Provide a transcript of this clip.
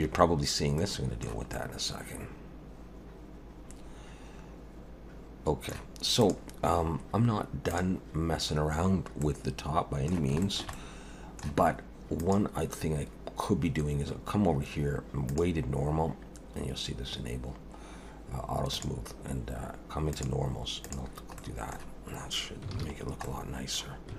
You're probably seeing this. I'm going to deal with that in a second. Okay, so I'm not done messing around with the top by any means, but one thing I could be doing is I'll come over here and weighted normal, and you'll see this enable auto smooth, and come into normals, and I'll do that, and that should make it look a lot nicer.